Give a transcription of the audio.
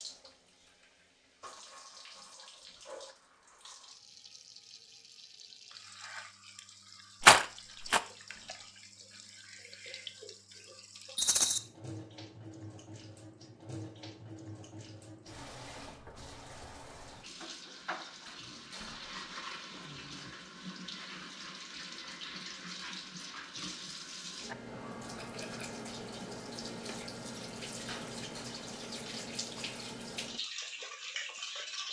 (no speech)